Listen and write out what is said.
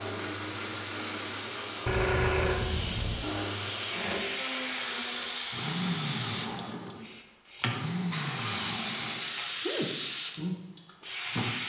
(no speech)